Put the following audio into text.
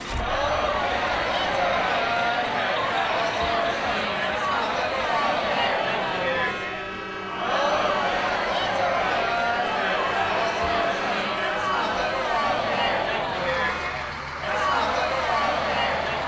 (no speech)